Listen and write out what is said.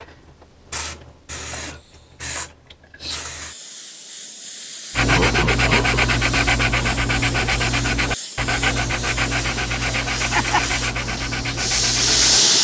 (no speech)